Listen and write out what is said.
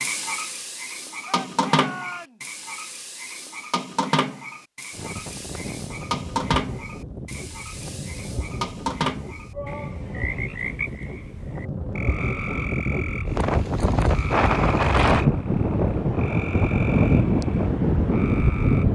(no speech)